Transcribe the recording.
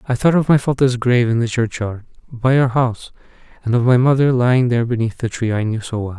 I thought of my father's grave in the churchyard, by our house, and of my mother lying there beneath the tree I knew so well.